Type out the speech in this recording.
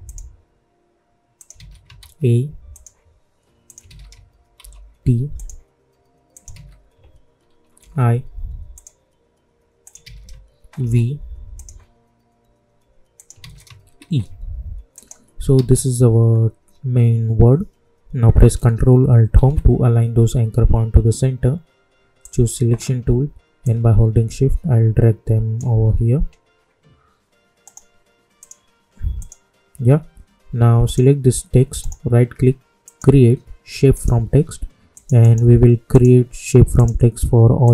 A T I V E. So this is our main word. Now press Ctrl Alt Home to align those anchor points to the center. Choose selection tool, and by holding shift I'll drag them over here. Yeah, now select this text, right click, create shape from text, and we will create shape from text for all